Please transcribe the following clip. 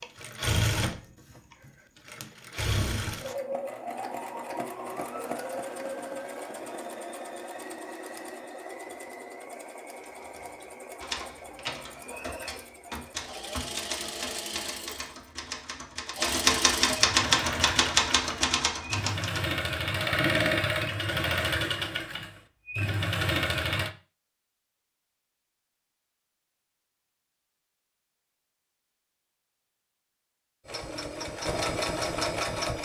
(no speech)